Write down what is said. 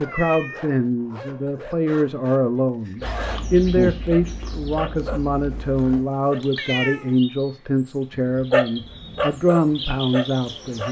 The crowd thins, the players are alone. In their faith, raucous monotone, loud with gaudy angels, tinsel cherubim, a drum pounds out the